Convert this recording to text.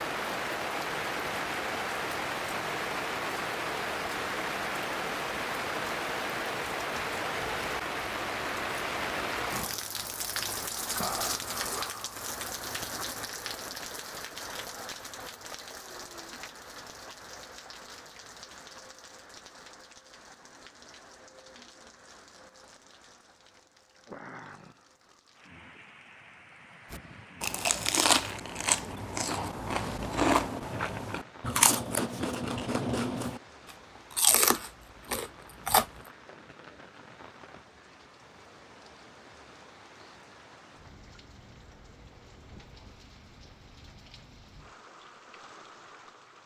(no speech)